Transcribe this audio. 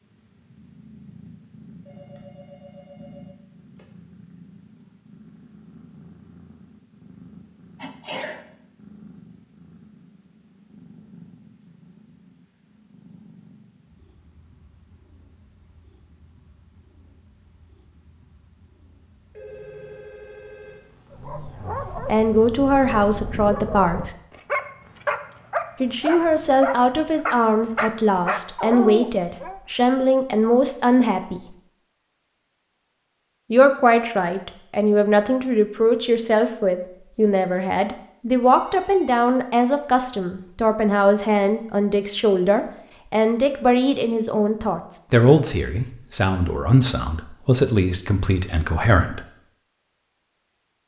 And go to her house across the parks. She drew herself out of his arms at last and waited, trembling and most unhappy. "You are quite right, and you have nothing to reproach yourself with. You never had." They walked up and down as of custom, Torpenhow's hand on Dick's shoulder, and Dick buried in his own thoughts. Their old theory, sound or unsound, was at least complete and coherent.